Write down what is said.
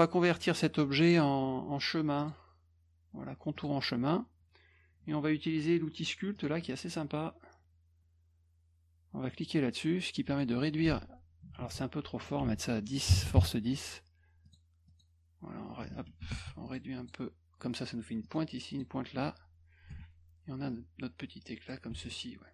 On va convertir cet objet en chemin. Voilà, contour en chemin. Et on va utiliser l'outil Sculpt là qui est assez sympa. On va cliquer là-dessus, ce qui permet de réduire. Alors c'est un peu trop fort, on va mettre ça à 10, force 10. Voilà, on réduit un peu. Comme ça, ça nous fait une pointe ici, une pointe là. Et on a notre petit éclat comme ceci. Ouais.